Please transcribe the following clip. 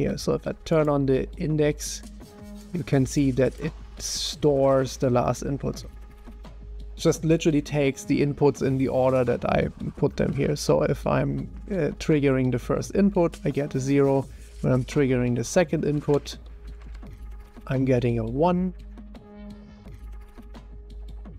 here. So if I turn on the index, you can see that it stores the last inputs. Just literally takes the inputs in the order that I put them here. So if I'm triggering the first input, I get a 0. When I'm triggering the second input, I'm getting a 1.